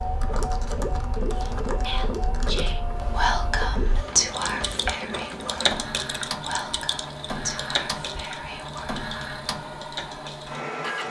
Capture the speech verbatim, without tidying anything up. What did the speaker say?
L J. Welcome to our fairy world. Welcome to our fairy world.